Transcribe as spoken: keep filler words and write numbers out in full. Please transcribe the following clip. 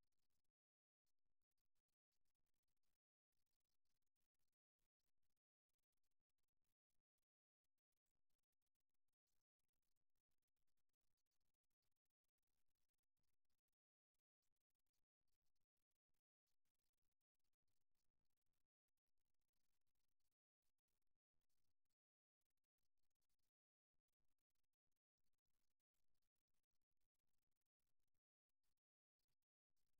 (no speech)